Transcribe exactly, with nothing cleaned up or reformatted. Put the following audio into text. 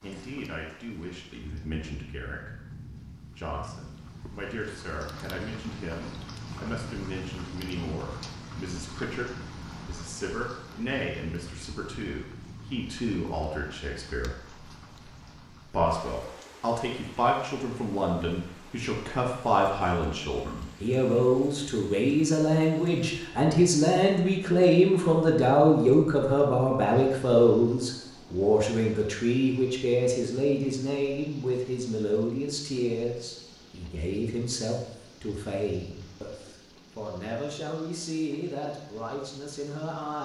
Indeed, I do wish that you had mentioned Garrick Johnson. My dear sir, had I mentioned him, I must have mentioned many more. Missus Pritchard, Missus Cibber, nay, and Mister Cibber too. He too altered Shakespeare. Boswell, I'll take you five children from London who shall cuff five Highland children. He arose to raise a language, and his land reclaim from the dull yoke of her barbaric foes, watering the tree which bears his lady's name with his melodious tears. He gave himself to fame, for never shall we see that brightness in her eyes.